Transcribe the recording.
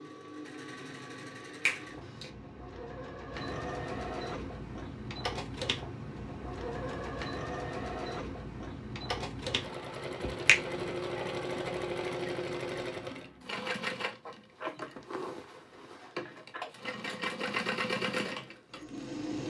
(no speech)